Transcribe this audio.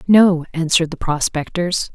"No," answered the prospectors.